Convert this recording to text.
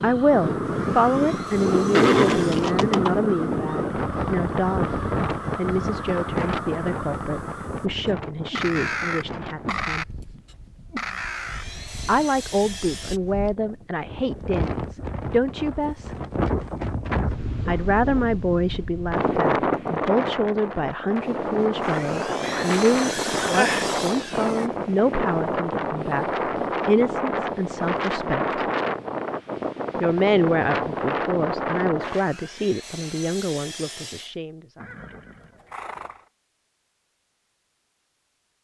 I will. Follow it, and immediately will be a man and not a meat bag. Now, dog. And Mrs. Joe turned to the other culprit, who shook in his shoes and wished he hadn't come. I like old boots and wear them, and I hate Daniels. Don't you, Bess? I'd rather my boy should be laughed at and cold-shouldered by 100 foolish fellows, and lose what, once fallen, no power can get them back, innocence and self-respect. Your men were out in full force, and I was glad to see that some of the younger ones looked as ashamed as I would.